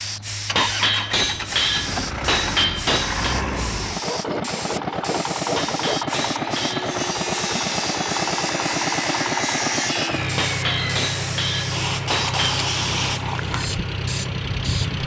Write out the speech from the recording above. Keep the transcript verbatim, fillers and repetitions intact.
(no speech)